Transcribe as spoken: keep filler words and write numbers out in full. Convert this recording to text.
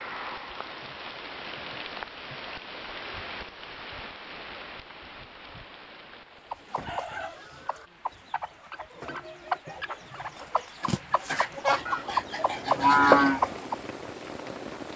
(no speech)